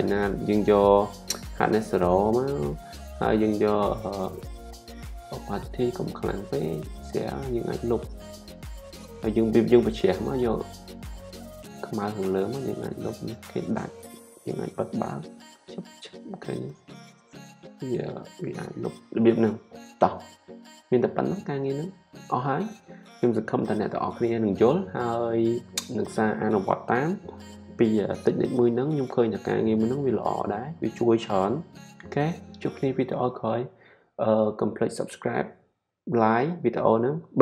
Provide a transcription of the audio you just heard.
na dương cho khả năng sở đó mà dương cho hoạt thi cũng khả năng với sẽ những ảnh lục dương bìm dương và trẻ mà vô không ai thường lớn mà những ảnh lục cái đại những ảnh bật báo chấp cái giờ bị ảnh lục biết nào tao mình tập bắn nó càng nghe nó hái nhưng mà không thành này tao kia đừng chối hơi đừng xa ăn đồng bọt 8 bây giờ tích đến 10 nắng nhưng khơi nhà càng nghe mới nắng vì lọ đá vì chui chọn ok chúc khi video coi complete subscribe like video nữa